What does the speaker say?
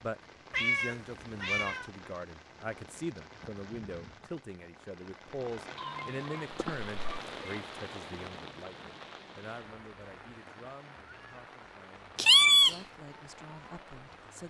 But these young gentlemen went off to the garden. I could see them from the window, tilting at each other with poles in a mimic tournament where each touches the young with lightning. And I remember that I beat a drum with the top of my own. Black leg was drawn upward, so